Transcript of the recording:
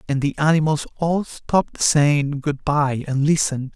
and the animals all stopped saying goodbye and listened.